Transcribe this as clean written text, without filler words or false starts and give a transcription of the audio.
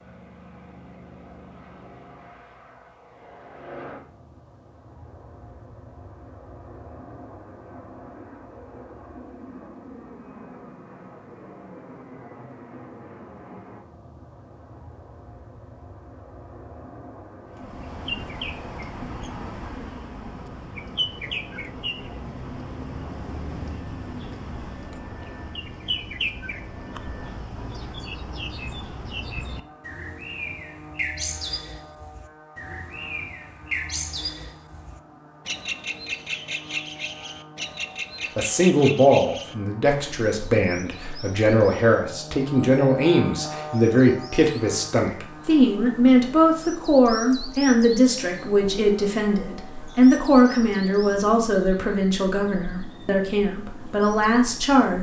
A single ball from the dexterous band of General Harris, taking General Ames in the very pit of his stomach. Theme meant both the Corps and the district which it defended, and the Corps commander was also the provincial governor of their camp. But a last charge